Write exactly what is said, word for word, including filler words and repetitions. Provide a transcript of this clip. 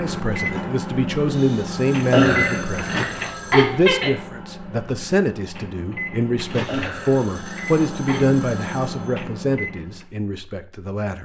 vice president is to be chosen in the same manner as the president, with this difference, that the Senate is to do, in respect to the former, what is to be done by the House of Representatives in respect to the latter.